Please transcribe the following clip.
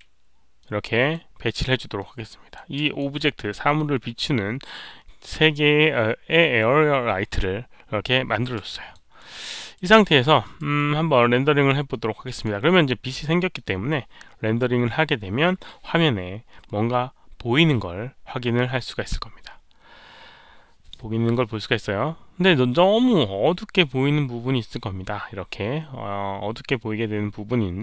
이렇게 배치를 해주도록 하겠습니다. 이 오브젝트 사물을 비추는 3개의 에어 라이트를 이렇게 만들어줬어요. 이 상태에서 한번 렌더링을 해보도록 하겠습니다. 그러면 이제 빛이 생겼기 때문에 렌더링을 하게 되면 화면에 뭔가 보이는 걸 확인을 할 수가 있을 겁니다. 보이는 걸 볼 수가 있어요. 근데 너무 어둡게 보이는 부분이 있을 겁니다. 이렇게 어둡게 보이게 되는 부분이